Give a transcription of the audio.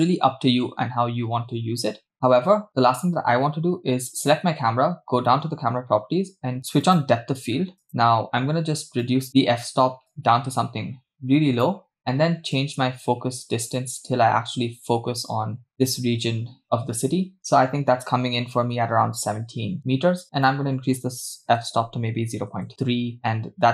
really up to you and how you want to use it. However, the last thing that I want to do is select my camera, go down to the camera properties and switch on depth of field. Now I'm going to just reduce the f-stop down to something really low and then change my focus distance till I actually focus on this region of the city. So I think that's coming in for me at around 17 meters, and I'm going to increase this f-stop to maybe 0.3, and that's